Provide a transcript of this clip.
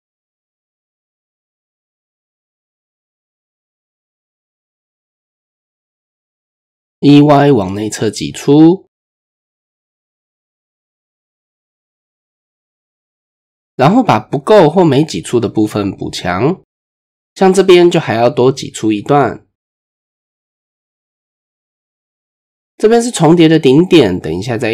EY 往内侧挤出，然后把不够或没挤出的部分补强，像这边就还要多挤出一段。这边是重叠的顶点，等一下再